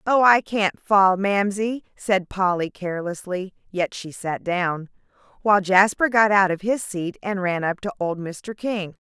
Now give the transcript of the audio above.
"Oh, I can't fall, Mamsie," said Polly carelessly, yet she sat down, while Jasper got out of his seat and ran up to old Mr. King.